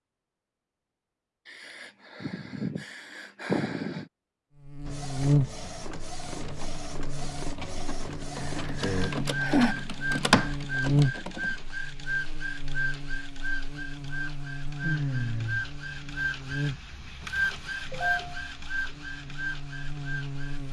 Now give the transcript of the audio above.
(no speech)